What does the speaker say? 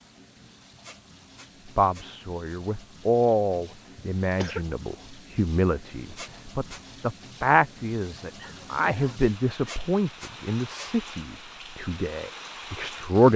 Bob Sawyer, with all imaginable humility. "But the fact is that I have been disappointed in the city today. Extraordinary.